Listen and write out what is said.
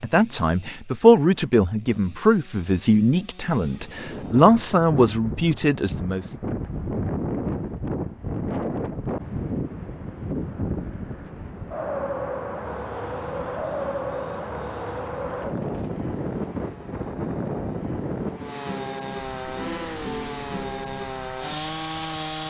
At that time, before Rouletabille had given proof of his unique talent, Larsan was reputed as the most